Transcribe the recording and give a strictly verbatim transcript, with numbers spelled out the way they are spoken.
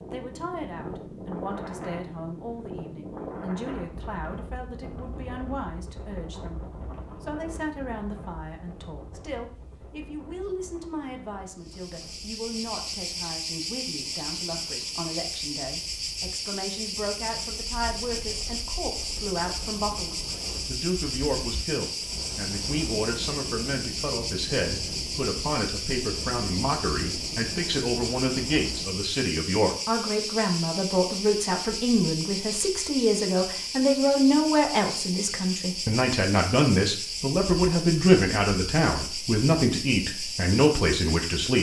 They were tired out and wanted to stay at home all the evening, and Julia Cloud felt that it would be unwise to urge them. So they sat around the fire and talked. Still, if you will listen to my advice, Matilda, you will not take Hyacinth with you down to Luffbridge on election day. Exclamations broke out from the tired workers, and corks flew out from bottles. The Duke of York was killed, and the Queen ordered some of her men to cut off his head, put upon it a paper crown in mockery, and fix it over one of the gates of the city of York. Our great-grandmother brought the roots out from England with her sixty years ago, and they grow nowhere else in this country. If the knights had not done this, the leper would have been driven out of the town, with nothing to eat, and no place in which to sleep.